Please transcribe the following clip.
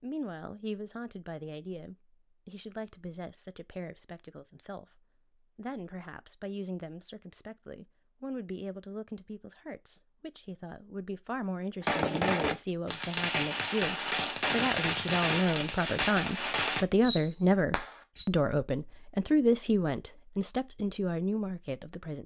Meanwhile, he was haunted by the idea. He should like to possess such a pair of spectacles himself. Then, perhaps, by using them circumspectly, one would be able to look into people's hearts, which, he thought, would be far more interesting than merely to see what was to happen next year, for that we should all know in proper time, but the other never. The door opened, and through this he went, and stepped into our new market of the present